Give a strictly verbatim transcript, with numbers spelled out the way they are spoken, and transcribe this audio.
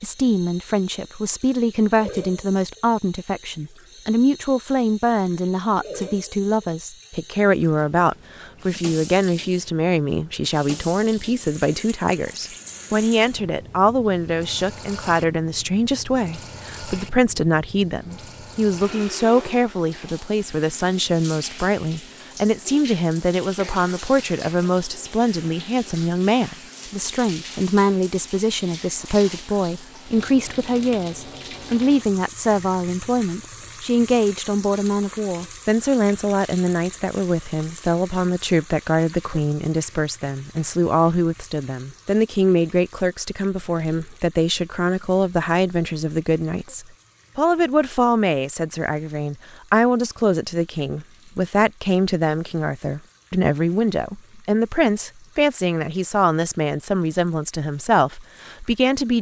esteem and friendship was speedily converted into the most ardent affection, and a mutual flame burned in the hearts of these two lovers. Take care what you are about, for if you again refuse to marry me, she shall be torn in pieces by two tigers. When he entered it, all the windows shook and clattered in the strangest way, but the prince did not heed them. He was looking so carefully for the place where the sun shone most brightly, and it seemed to him that it was upon the portrait of a most splendidly handsome young man. The strength and manly disposition of this supposed boy increased with her years, and leaving that servile employment, she engaged on board a man of war. Then Sir Launcelot and the knights that were with him fell upon the troop that guarded the queen, and dispersed them, and slew all who withstood them. Then the king made great clerks to come before him, that they should chronicle of the high adventures of the good knights. Fall of it what fall may, said Sir Agravaine, I will disclose it to the king. With that came to them King Arthur in every window, and the prince, fancying that he saw in this man some resemblance to himself, began to be